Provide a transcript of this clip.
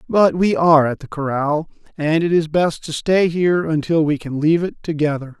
But we are at the corral, and it is best to stay here until we can leave it together.